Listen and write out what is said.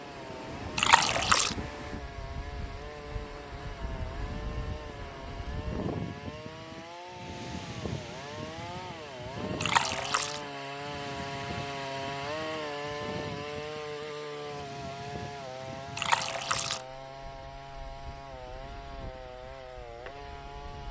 (no speech)